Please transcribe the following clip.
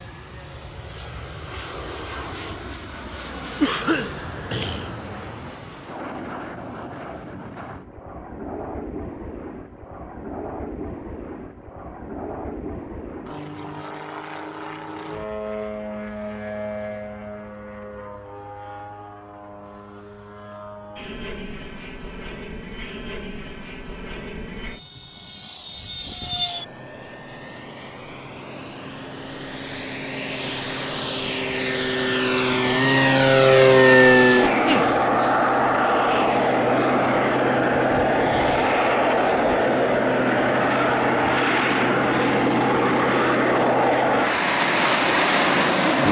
(no speech)